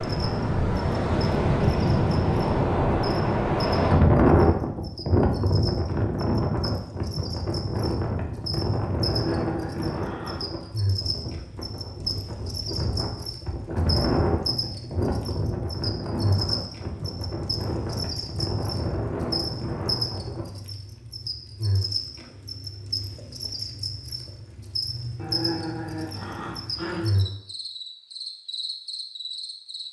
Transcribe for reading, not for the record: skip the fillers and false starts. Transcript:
(no speech)